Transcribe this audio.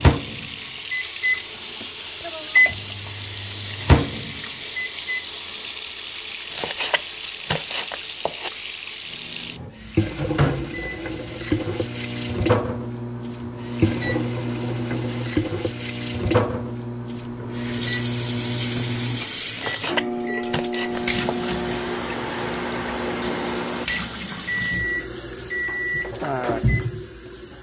(no speech)